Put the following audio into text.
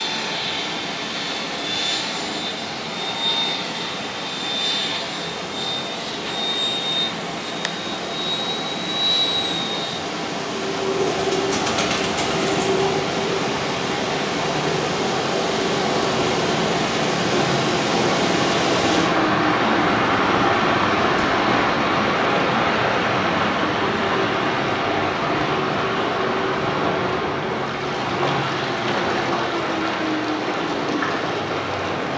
(no speech)